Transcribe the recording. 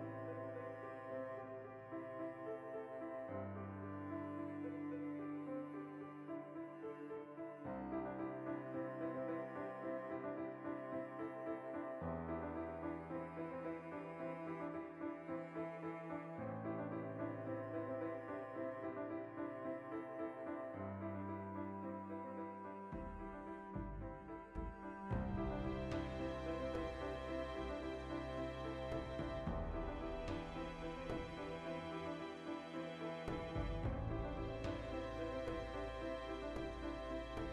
(no speech)